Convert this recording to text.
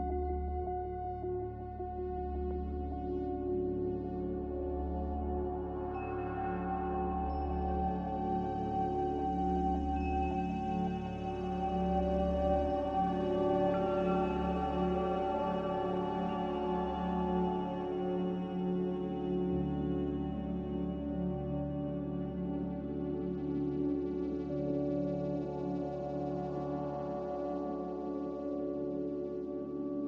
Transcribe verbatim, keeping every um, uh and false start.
(no speech)